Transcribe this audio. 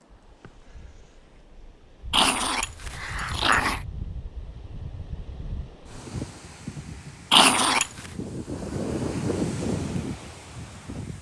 (no speech)